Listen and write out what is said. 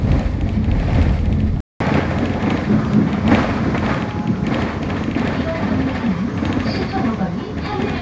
(no speech)